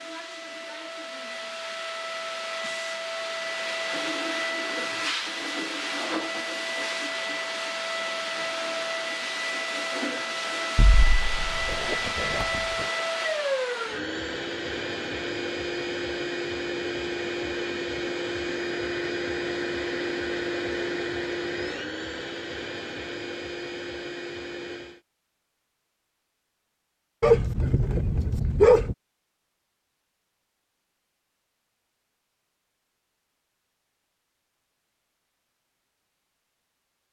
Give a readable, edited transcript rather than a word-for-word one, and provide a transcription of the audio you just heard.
(no speech)